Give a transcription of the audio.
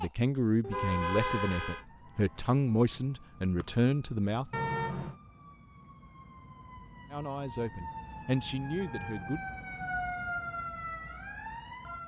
The kangaroo became less of an effort. Her tongue moistened and returned to the mouth. Brown eyes opened, and she knew that her good